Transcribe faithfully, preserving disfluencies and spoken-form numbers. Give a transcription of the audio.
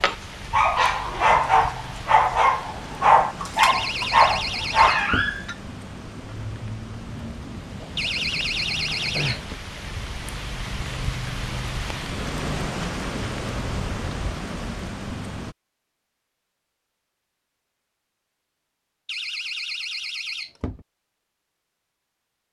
(no speech)